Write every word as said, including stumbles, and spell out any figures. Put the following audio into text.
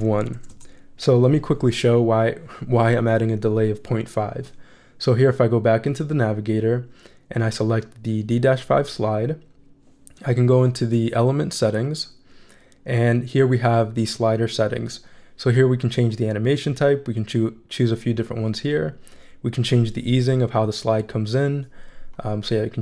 one. So let me quickly show why, why I'm adding a delay of zero point five. So here, if I go back into the navigator and I select the D five slide, I can go into the element settings, and here we have the slider settings. So here we can change the animation type, we can choo choose a few different ones here. We can change the easing of how the slide comes in. Um, so yeah, you can